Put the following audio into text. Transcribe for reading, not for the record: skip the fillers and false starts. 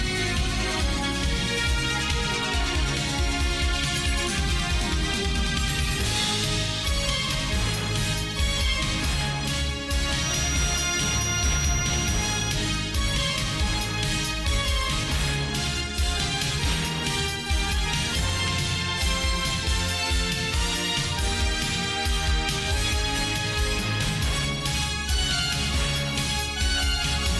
(no speech)